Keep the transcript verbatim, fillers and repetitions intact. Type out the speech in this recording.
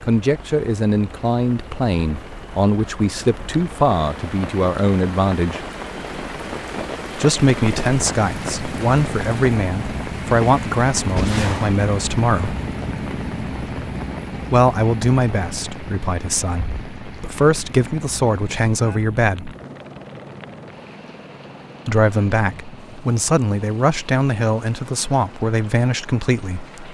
Conjecture is an inclined plane on which we slip too far to be to our own advantage. Just make me ten scythes, one for every man, for I want the grass mown in one of my meadows tomorrow. Well, I will do my best, replied his son. But first give me the sword which hangs over your bed. Drive them back, when suddenly they rushed down the hill into the swamp where they vanished completely.